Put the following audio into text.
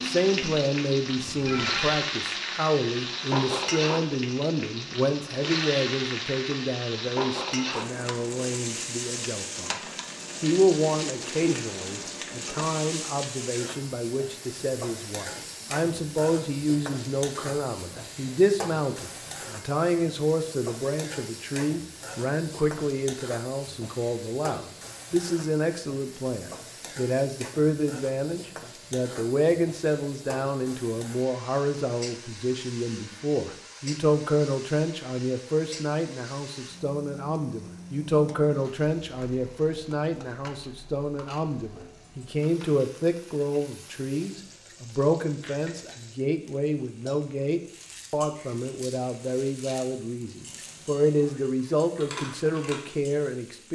Same plan may be seen in practice hourly in the Strand in London, whence heavy wagons are taken down a very steep and narrow lane via Delphi. He will want occasionally a time observation by which to set his watch. I am supposed he uses no chronometer. He dismounted, and tying his horse to the branch of a tree, ran quickly into the house and called aloud. This is an excellent plan. It has the further advantage that the wagon settles down into a more horizontal position than before. You told Colonel Trench on your first night in the House of Stone at Omdurman. You told Colonel Trench on your first night in the House of Stone at Omdurman. He came to a thick grove of trees, a broken fence, a gateway with no gate, fought from it without very valid reason. For it is the result of considerable care and experience